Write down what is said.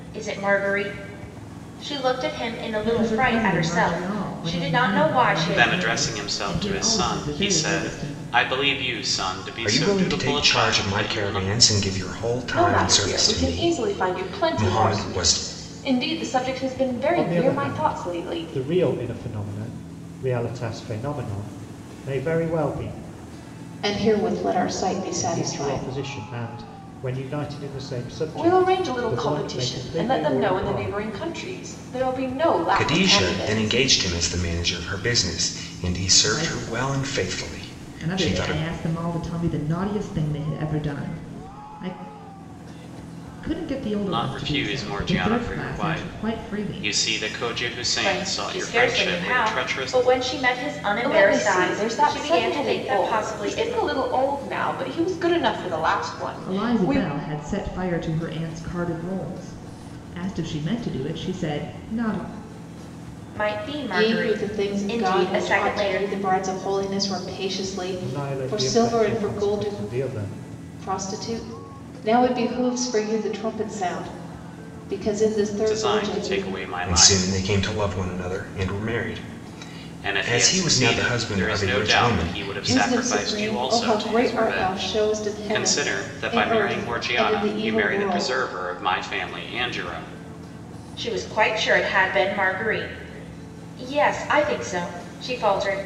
Is it Marguerite? She looked at him in a little fright at herself. She did not know why she had... Then addressing himself to his son, he said, I believe you, son, to be so dutiful. Are you willing to take charge of my caravans and give your whole time and service to me? We can easily find you plenty of horses. Indeed, the subject has been very near my thoughts lately. The real inner phenomenon, realitas phenomenon, may very well be. And herewith let our sight be satisfied. Opposition and, when united in the same subject, we'll arrange a little competition and let them know in the neighboring countries. There will be no lack of candidates. Khadija then engaged him as the manager of her business, and he served her well and faithfully. And I asked them all to tell me the naughtiest thing they had ever done. I couldn't get the older not refuse Morgiana for your wife. Quite freely. You see that Khoja Hussein sought your friendship with treacherous. But when she met his unembarrassed eyes, she began to think that possibly it's a little old now, but he was good enough for the last one. Eliza Bell had set fire to her aunt's carded rolls. Asked if she meant to do it, she said, "No." Might be, Marguerite. The things of God a second later, the brides of holiness rapaciously, for silver and for gold to prostitute. Now it behooves for you the trumpet sound, because in this third designed to take away my life. And soon they came to love one another and were married. And if as he was now the husband of a rich woman, he would have sacrificed you also to his revenge. Consider that by marrying Morgiana, you marry the preserver of my family and your own. She was quite sure it had been Marguerite. Yes, I think so, she faltered.